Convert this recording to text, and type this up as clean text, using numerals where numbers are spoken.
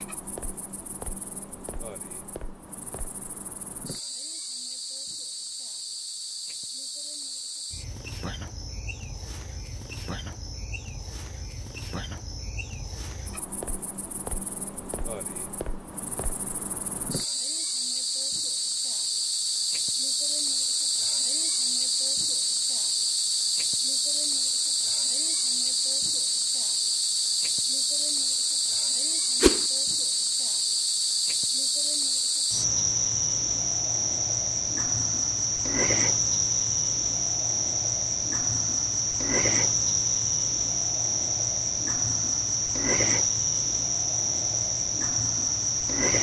(no speech)